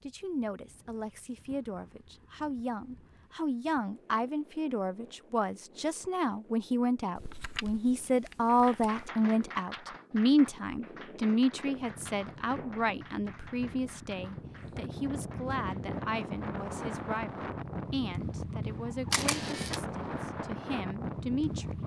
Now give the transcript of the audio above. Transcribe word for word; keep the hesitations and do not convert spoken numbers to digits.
Did you notice, Alexei Fyodorovich, how young, how young Ivan Fyodorovich was just now when he went out, when he said all that and went out? Meantime, Dmitri had said outright on the previous day that he was glad that Ivan was his rival, and that it was a great assistance to him, Dmitri,